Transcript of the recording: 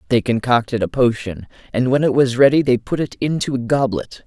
They concocted a potion, and when it was ready they put it into a goblet.